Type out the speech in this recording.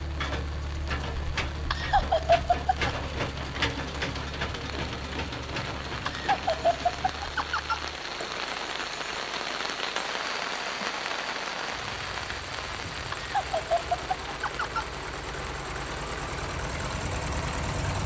(no speech)